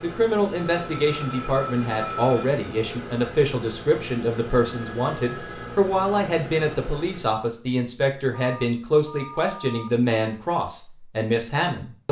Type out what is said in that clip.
The Criminal Investigation Department had already issued an official description of the persons wanted, for while I had been at the police office, the inspector had been closely questioning the man Cross and Miss Hammond.